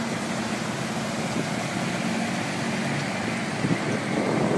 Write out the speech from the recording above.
(no speech)